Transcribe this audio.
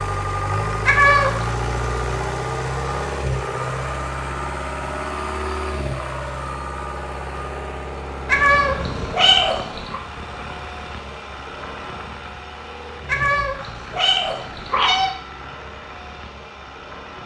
(no speech)